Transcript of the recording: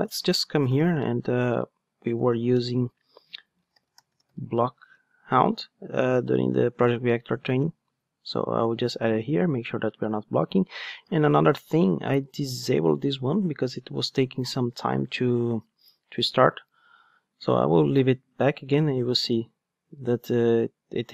let's just come here, and we were using Blockhound during the Project Reactor training, so I will just add it here, make sure that we're not blocking. And another thing, I disabled this one because it was taking some time to start, so I will leave it back again, and you will see that it